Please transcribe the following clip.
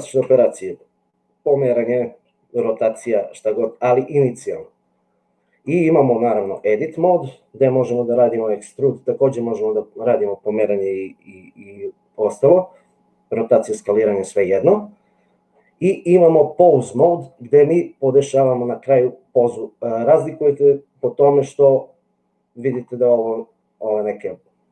operacije, pomeranje, rotacija, šta god, ali inicijalno. I imamo naravno edit mod, gde možemo da radimo extrude, takođe možemo da radimo pomeranje i ostalo, rotacija, skaliranje, sve jedno. I imamo pose mode, gde mi podešavamo na kraju pozu. Razlikujete po tome što vidite da ovo neke